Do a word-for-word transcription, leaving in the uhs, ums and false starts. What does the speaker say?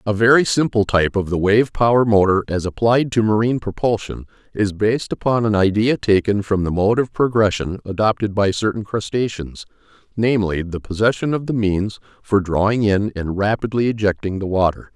A very simple type of the wave power motor as applied to marine propulsion is based upon an idea taken from the mode of progression adopted by certain crustaceans, namely the possession of the means for drawing in and rapidly ejecting the water.